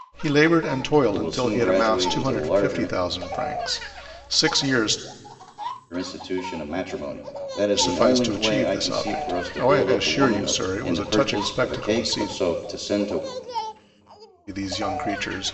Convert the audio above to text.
He labored and toiled until he had amassed 250,000 francs. 6 years institution of matrimony. That is sufficed to achieve this object. Oh, I assure you, sir, it was a touching spectacle to see these young creatures.